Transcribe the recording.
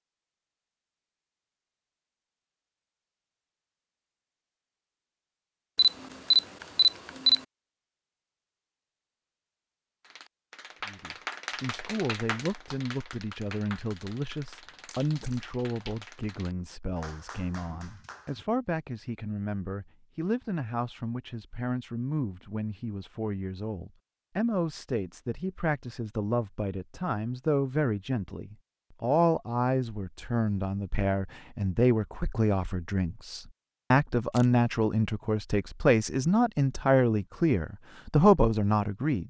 In school, they looked and looked at each other until delicious, uncontrollable giggling spells came on. As far back as he can remember, he lived in a house from which his parents removed when he was 4 years old. M.O. states that he practices the love bite at times, though very gently. All eyes were turned on the pair, and they were quickly offered drinks. The act of unnatural intercourse takes place is not entirely clear. The hobos are not agreed.